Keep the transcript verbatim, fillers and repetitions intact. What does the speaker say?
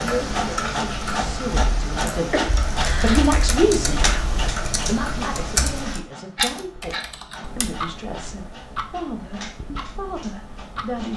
But he lacks reason. The mathematics of the ideas of downpour. And the distress said, Father, Father, Daddy